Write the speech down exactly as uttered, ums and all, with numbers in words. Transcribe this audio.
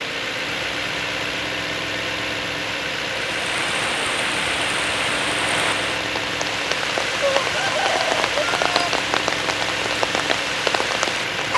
(no speech)